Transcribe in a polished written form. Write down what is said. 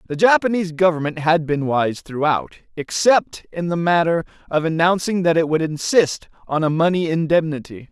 The Japanese government had been wise throughout, except in the matter of announcing that it would insist on a money indemnity.